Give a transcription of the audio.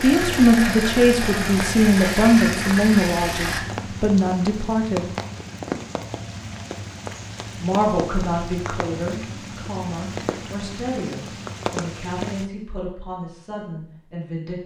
The instruments of the chase were to be seen in abundance among the lodges, but none departed. Marble could not be colder, calmer, or steadier than the countenance he put upon this sudden and vindictive